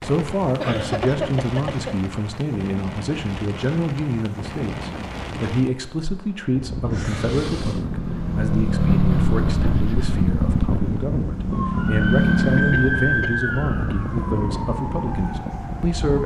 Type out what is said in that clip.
So far are the suggestions of Montesquieu from standing in opposition to a general union of the states, that he explicitly treats of a confederate republic as the expedient for extending the sphere of popular government, and reconciling the advantages of monarchy with those of republicanism. We serve